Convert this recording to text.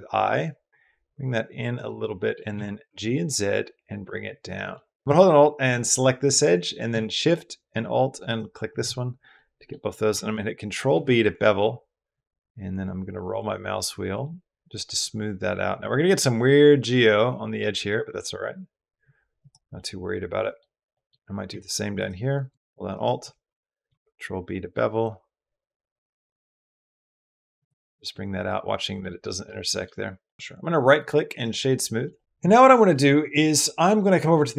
I, bring that in a little bit, and then G and Z and bring it down. But hold on Alt and select this edge, and then Shift and Alt and click this one to get both those. And I'm going to hit Control B to bevel, and then I'm going to roll my mouse wheel just to smooth that out. Now we're going to get some weird geo on the edge here, but that's all right. Not too worried about it. I might do the same down here. Hold on Alt, Control B to bevel. Just bring that out, watching that it doesn't intersect there. Sure. I'm going to right click and shade smooth. And now what I want to do is I'm going to come over to